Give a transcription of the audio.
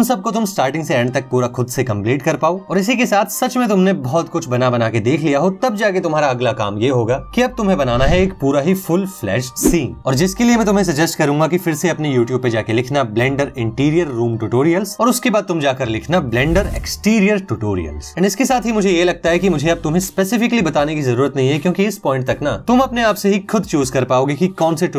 सबको तुम स्टार्टिंग से एंड तक पूरा खुद से कंप्लीट कर पाओ और इसी के साथ सच में तुमने बहुत कुछ बना के देख लिया हो, तब जाके तुम्हारा अगला काम ये होगा कि अब तुम्हें बनाना है एक पूरा ही फुल फ्लेज्ड सीन। और जिसके लिए मैं तुम्हें सजेस्ट करूंगा कि फिर से अपने YouTube पे जाके लिखना ब्लेंडर इंटीरियर रूम ट्यूटोरियल्स और उसके बाद तुम जाकर लिखना ब्लेंडर एक्सटीरियर ट्यूटोरियल्स। एंड इसके साथ ही मुझे ये लगता है कि मुझे अब तुम्हें स्पेसिफिकली बताने की जरूरत नहीं है, क्योंकि इस पॉइंट तक ना तुम अपने आप से ही खुद चूज कर पाओगे कि कौन से